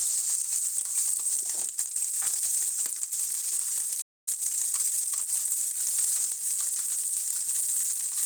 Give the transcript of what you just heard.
(no speech)